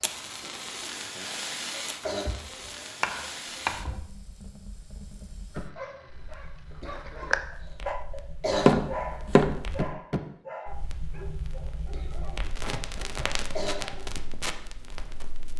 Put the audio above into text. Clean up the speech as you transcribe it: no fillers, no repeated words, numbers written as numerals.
(no speech)